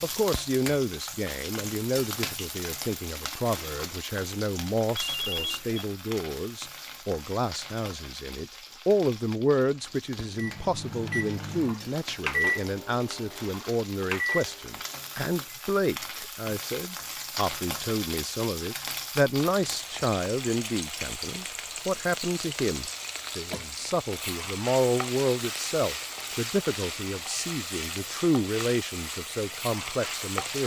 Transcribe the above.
Of course, you know this game, and you know the difficulty of thinking of a proverb which has no moss or stable doors or glass houses in it, all of them words which it is impossible to include naturally in an answer to an ordinary question. "And Blake," I said, after he told me some of it, "that nice child in D Company, what happened to him?" The subtlety of the moral world itself, the difficulty of seizing the true relations of so complex a material.